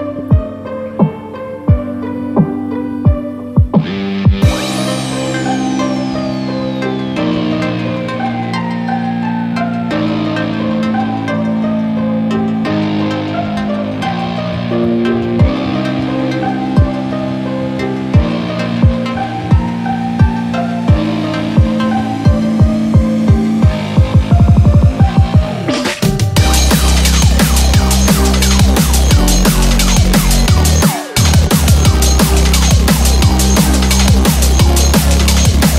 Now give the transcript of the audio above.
(no speech)